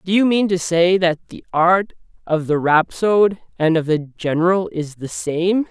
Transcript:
Do you mean to say that the art of the rhapsode and of the general is the same?